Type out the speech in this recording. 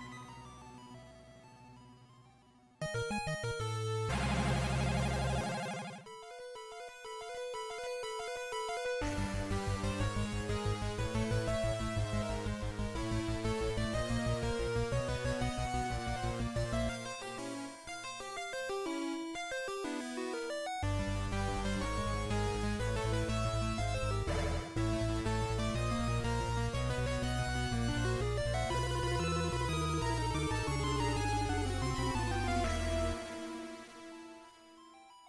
(no speech)